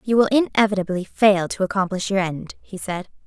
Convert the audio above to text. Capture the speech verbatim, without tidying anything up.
You will inevitably fail to accomplish your end, he said.